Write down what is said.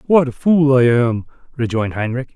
"What a fool I am," rejoined Heinrich.